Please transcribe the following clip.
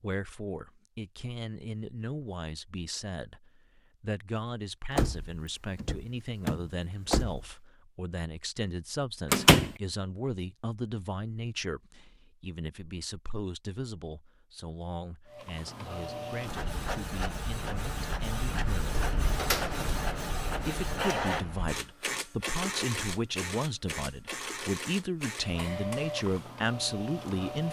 Wherefore, it can in no wise be said that God is passive in respect to anything other than himself, or that extended substance is unworthy of the divine nature, even if it be supposed divisible, so long as it is granted to be infinite and eternal. If it could be divided, the parts into which it was divided would either retain the nature of absolutely infinite,